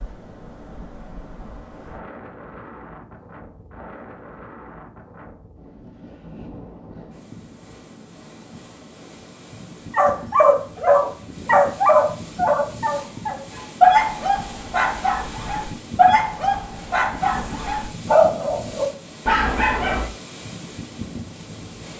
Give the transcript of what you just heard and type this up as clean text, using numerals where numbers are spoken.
(no speech)